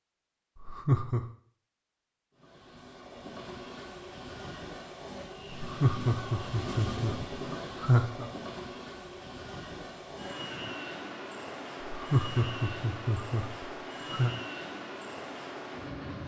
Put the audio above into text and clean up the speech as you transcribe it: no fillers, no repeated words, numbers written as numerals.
(no speech)